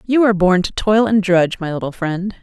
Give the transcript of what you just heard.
You were born to toil and drudge, my little friend.